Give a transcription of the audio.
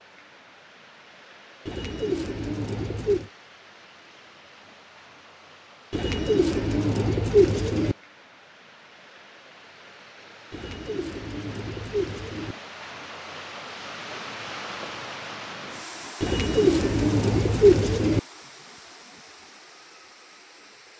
(no speech)